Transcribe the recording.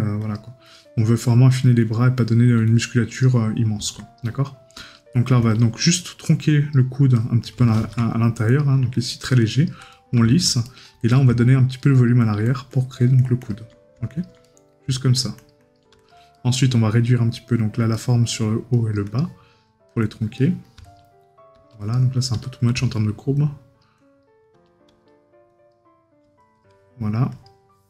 Voilà quoi. On veut vraiment affiner les bras et pas donner une musculature immense, quoi. D'accord? Donc là, on va donc juste tronquer le coude un petit peu à l'intérieur, hein, donc ici très léger, on lisse, et là on va donner un petit peu le volume à l'arrière pour créer donc le coude. Ok? Juste comme ça. Ensuite, on va réduire un petit peu donc là la forme sur le haut et le bas pour les tronquer. Voilà, donc là c'est un peu too much en termes de courbe. Voilà.